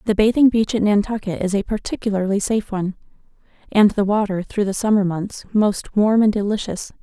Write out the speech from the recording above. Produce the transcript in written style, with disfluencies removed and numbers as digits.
The bathing beach at Nantucket is a particularly safe one, and the water through the summer months most warm and delicious,